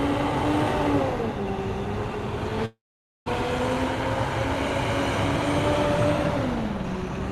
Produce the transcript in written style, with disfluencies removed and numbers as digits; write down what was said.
(no speech)